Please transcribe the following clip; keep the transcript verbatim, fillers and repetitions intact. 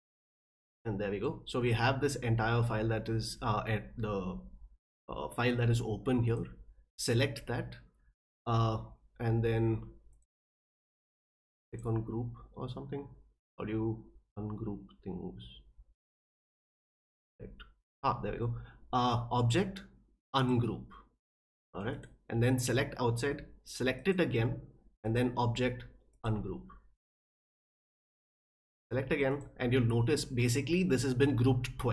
And there we go. So we have this entire file that is uh, at the uh, file that is open here. Select that uh, and then click on group or something. How do you ungroup things? Right. Ah, there we go. Uh, object ungroup. All right, and then select outside, select it again, and then object ungroup. Select again, and you'll notice basically this has been grouped twice.